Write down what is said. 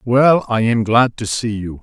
Well, I am glad to see you.